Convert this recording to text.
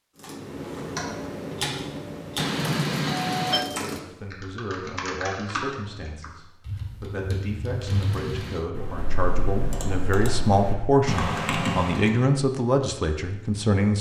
Been preserved under all these circumstances, but that the defects in the British Code are chargeable in a very small proportion on the ignorance of the legislature concerning